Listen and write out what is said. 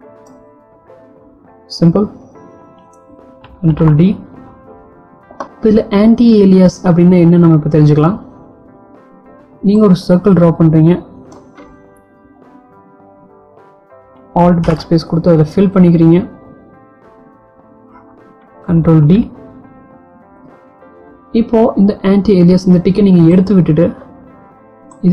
Simple. Ctrl D. இதில் anti alias அப்படின்னா என்ன நம்ம இப்போ தெரிஞ்சுக்கலாம். நீங்கள் ஒரு சர்க்கிள் ட்ரா பண்ணுறீங்க, Alt backspace கொடுத்து அதில் ஃபில் பண்ணிக்கிறீங்க. Ctrl D. இப்போது இந்த ஆன்டி ஏலியாஸ் இந்த டிக்கை நீங்கள் எடுத்து விட்டுட்டு